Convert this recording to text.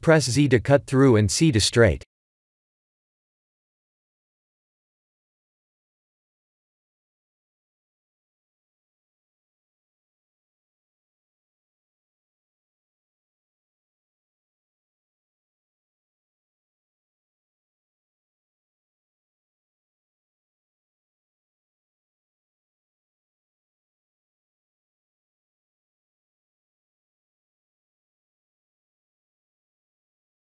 press Z to cut through and C to straight.